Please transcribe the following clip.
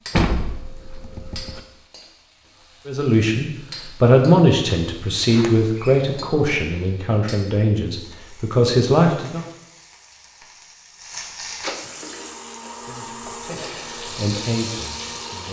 resolution, but admonished him to proceed with greater caution in encountering dangers, because his life did not and aid him